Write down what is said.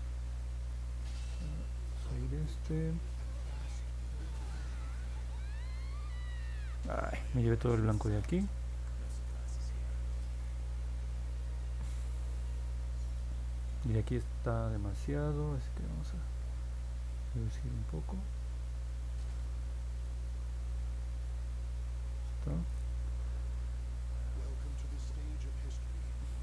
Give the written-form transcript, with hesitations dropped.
salir Ay, me llevé todo el blanco de aquí. Y de aquí está demasiado, así que vamos a reducir un poco. ¿Está?